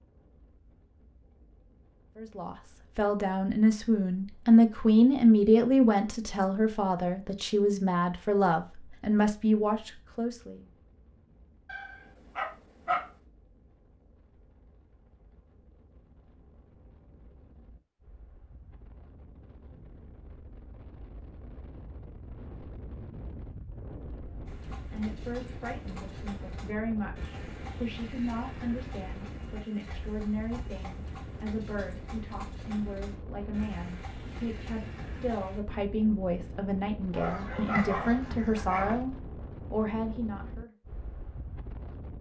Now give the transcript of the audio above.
Loss, fell down in a swoon, and the queen immediately went to tell her father that she was mad for love and must be watched closely. And the bird frightened the princess very much, for she could not understand such an extraordinary thing as a bird who talked in words like a man, yet kept still the piping voice of a nightingale, indifferent to her sorrow, or had he not heard